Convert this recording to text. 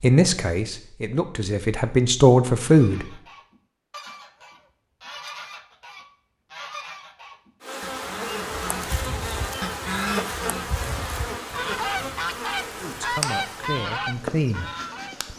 In this case, it looked as if it had been stored for food. Come up clear and clean.